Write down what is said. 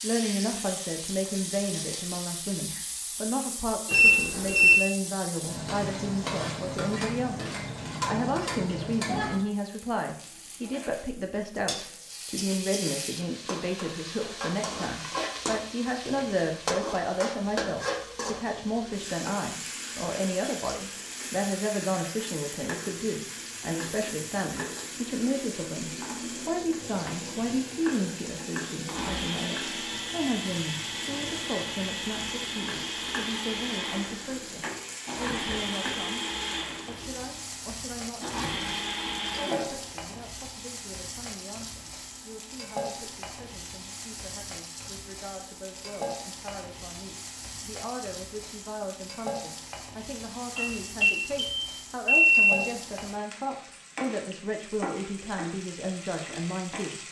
learning enough, I said, to make him vain of it among us women, but not of part sufficient to make his learning valuable, either to himself or to anybody else. I have asked him his reason, and he has replied. He did but pick the best out, to be in readiness against the bait of his hook for next time, but he has been observed, both by others and myself, to catch more fish than I, or any other body, that has ever gone fishing with him could do, and especially salmon. He took notice of them. Why these signs? Why these feelings here, Lucy? I demanded. Oh my goodness, who would have thought so much natural peace to be so very unpersuasive? Would it really not come? Or should I not come? All the question, without possibility of a timely answer, you will see how I put this presence and his future happiness with regard to both worlds entirely upon me. The ardour with which he vows and promises, I think the heart only can dictate. How else can one guess that a man's heart? Oh, that this wretch will, if he can, be his own judge, and mine too.